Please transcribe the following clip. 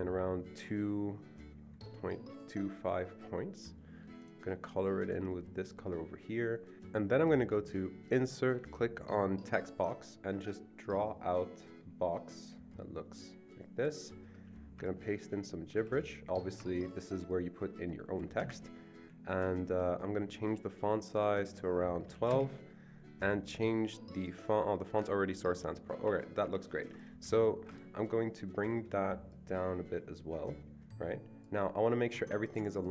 and around 2.25 points. I'm going to color it in with this color over here. And then I'm going to go to Insert, click on Text Box, and just draw out a box that looks like this. I'm going to paste in some gibberish. Obviously, this is where you put in your own text. And I'm going to change the font size to around 12 and change the font. Oh, the font's already Source Sans Pro. Okay, that looks great. So I'm going to bring that down a bit as well, right? Now, I want to make sure everything is aligned